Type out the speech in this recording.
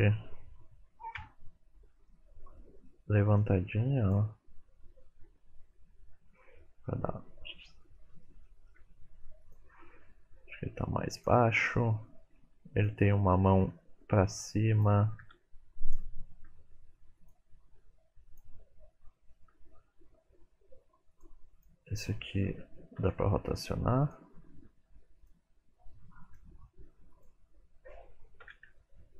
Levantadinha, ó. Pra dar. Acho que ele tá mais baixo. Ele tem uma mão pra cima. Esse aqui dá pra rotacionar.